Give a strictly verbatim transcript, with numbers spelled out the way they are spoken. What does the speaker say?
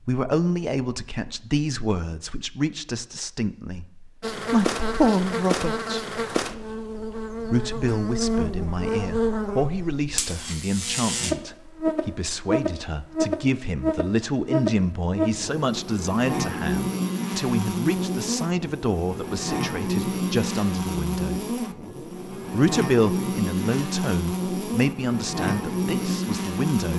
we were only able to catch these words, which reached us distinctly. "My poor Robert," Rouletabille whispered in my ear, while he released her from the enchantment. He persuaded her to give him the little Indian boy he so much desired to have, until we had reached the side of a door that was situated just under the window. Rouletabille, in a low tone, made me understand that this was the window